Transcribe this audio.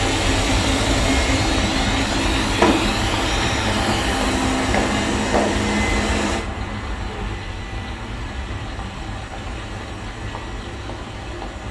(no speech)